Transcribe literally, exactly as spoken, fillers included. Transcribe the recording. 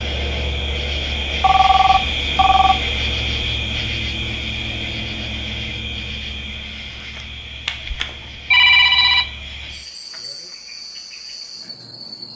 (no speech)